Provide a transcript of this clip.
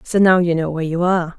So now you know where you are.